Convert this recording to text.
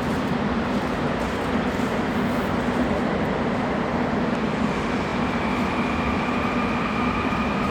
(no speech)